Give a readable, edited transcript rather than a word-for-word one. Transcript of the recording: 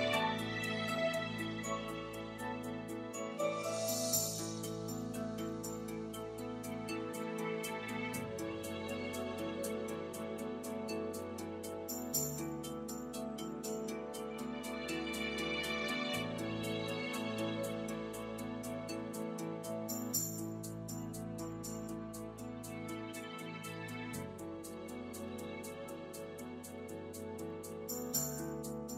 (no speech)